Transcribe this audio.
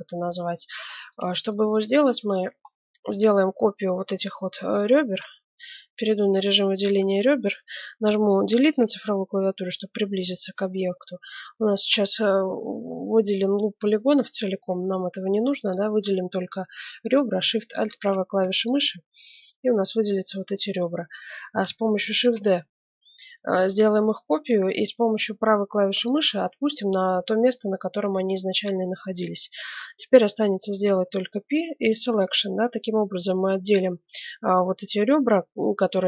это назвать. Чтобы его сделать, мы сделаем копию вот этих вот ребер. Перейду на режим выделения ребер. Нажму Delete на цифровой клавиатуре, чтобы приблизиться к объекту. У нас сейчас выделен луп полигонов целиком. Нам этого не нужно. Да? Выделим только ребра. Shift-Alt, правая клавиша мыши. И у нас выделятся вот эти ребра. А с помощью Shift-D сделаем их копию и с помощью правой клавиши мыши отпустим на то место, на котором они изначально находились. Теперь останется сделать только P и Selection. Да? Таким образом мы отделим вот эти ребра, которые